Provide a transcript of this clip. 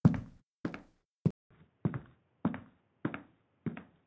(no speech)